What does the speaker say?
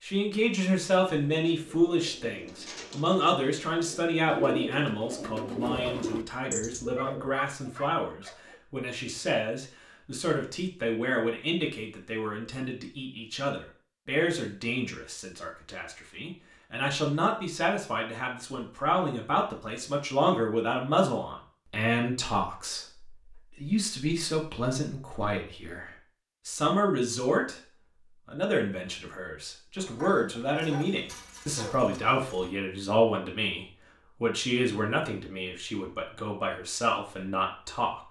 She engages herself in many foolish things, among others trying to study out why the animals, called lions and tigers, live on grass and flowers, when, as she says, the sort of teeth they wear would indicate that they were intended to eat each other. Bears are dangerous, says our catastrophe, and I shall not be satisfied to have this one prowling about the place much longer without a muzzle on. Anne talks. It used to be so pleasant and quiet here. Summer resort? Another invention of hers. Just words without any meaning. This is probably doubtful, yet it is all one to me. What she is were nothing to me if she would but go by herself and not talk.